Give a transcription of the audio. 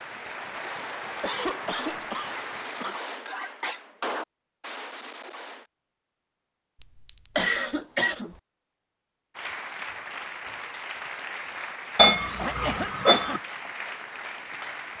(no speech)